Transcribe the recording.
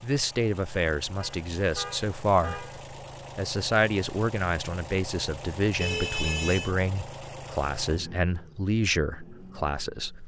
This state of affairs must exist so far as society is organized on a basis of division between laboring classes and leisure classes.